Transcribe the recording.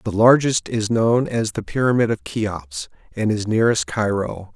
The largest is known as the Pyramid of Cheops and is nearest Cairo.